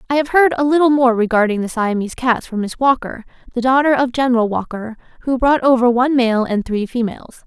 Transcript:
I have heard a little more regarding the Siamese cats from Miss Walker, the daughter of General Walker, who brought over 1 male and 3 females.